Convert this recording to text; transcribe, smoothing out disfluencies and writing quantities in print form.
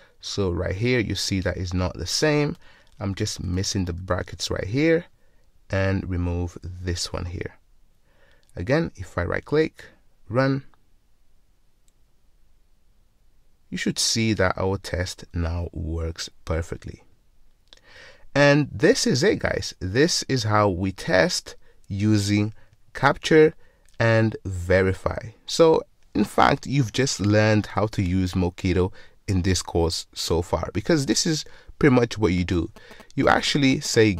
So right here, you see that is not the same. I'm just missing the brackets right here and remove this one here. Again, if I right click, run, you should see that our test now works perfectly. And this is it, guys. This is how we test using Capture and Verify. So in fact, you've just learned how to use Mockito in this course so far, because this is pretty much what you do. You actually say